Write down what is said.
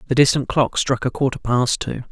The distant clock struck 2:15.